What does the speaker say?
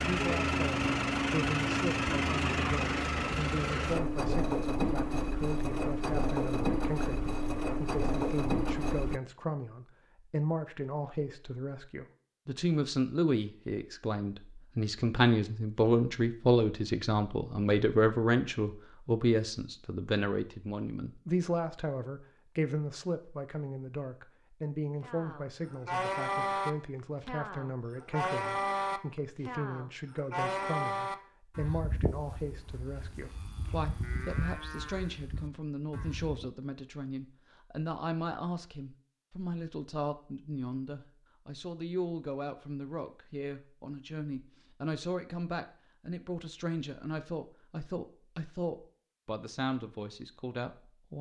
Cromyon, and marched in all haste to the rescue. "The tomb of St. Louis," he exclaimed, and his companions involuntarily followed his example and made a reverential obeisance to the venerated monument. These last, however, gave them the slip by coming in the dark, and being informed by signals of the fact that the Corinthians left half their number at Kincraven, in case the Athenians should go against Cromyon, and marched in all haste to the rescue. "Why, that perhaps the stranger had come from the northern shores of the Mediterranean, and that I might ask him. From my little tartan yonder, I saw the yawl go out from the rock here on a journey, and I saw it come back, and it brought a stranger, and I thought... By the sound of voices called out,